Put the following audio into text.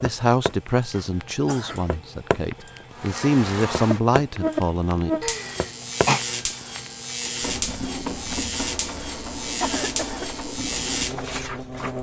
"This house depresses and chills one," said Kate. "It seems as if some blight had fallen on it."